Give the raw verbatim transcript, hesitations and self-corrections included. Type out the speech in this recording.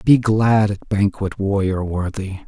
Be glad at banquet warrior worthy.